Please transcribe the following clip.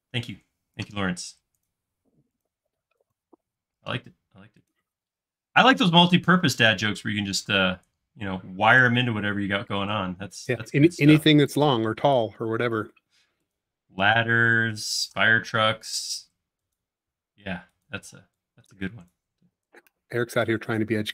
Thank you. Thank you, Lawrence. I liked it. I liked it. I like those multi-purpose dad jokes where you can just, you know, wire them into whatever you got going on. That's anything that's long or tall or whatever. Ladders, fire trucks. Yeah, that's a good one. Eric's out here trying to be educated.